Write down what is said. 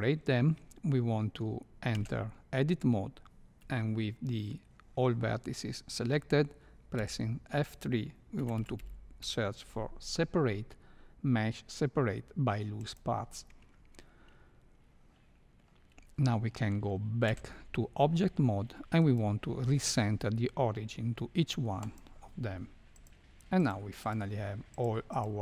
Rate them. We want to enter edit mode, and with the all vertices selected, pressing F3, we want to search for separate, mesh separate by loose parts. Now we can go back to object mode, and we want to recenter the origin to each one of them. And now we finally have all our